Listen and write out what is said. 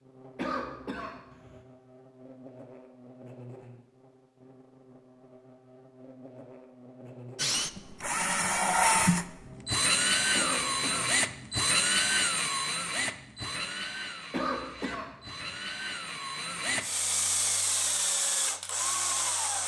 (no speech)